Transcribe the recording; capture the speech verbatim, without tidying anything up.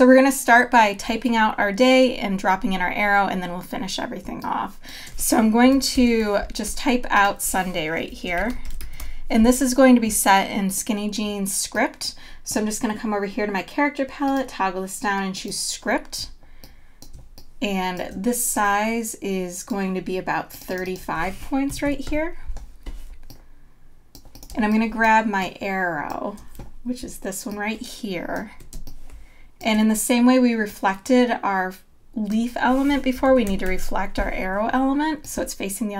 So we're going to start by typing out our day and dropping in our arrow, and then we'll finish everything off. So I'm going to just type out Sunday right here. And this is going to be set in Skinny Jeans script. So I'm just going to come over here to my character palette, toggle this down and choose script. And this size is going to be about thirty-five points right here. And I'm going to grab my arrow, which is this one right here. And in the same way we reflected our leaf element before, we need to reflect our arrow element so it's facing the